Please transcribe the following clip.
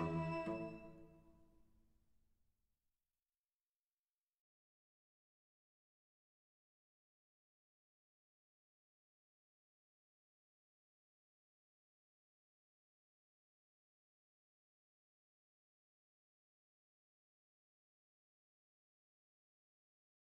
(no speech)